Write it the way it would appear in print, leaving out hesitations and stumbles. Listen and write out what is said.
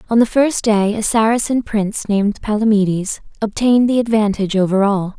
On the first day, a Saracen prince named Palamedes obtained the advantage over all.